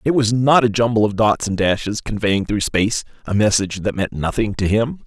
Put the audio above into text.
It was not a jumble of dots and dashes conveying through space a message that meant nothing to him.